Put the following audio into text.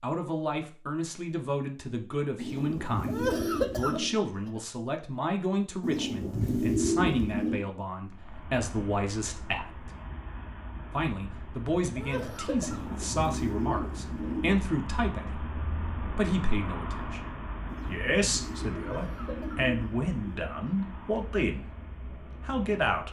Out of a life earnestly devoted to the good of humankind, your children will select my going to Richmond and signing that bail bond as the wisest act. Finally, the boys began to tease him with saucy remarks and threw type at him, but he paid no attention. Yes, said the other. And when done, what then? How get out?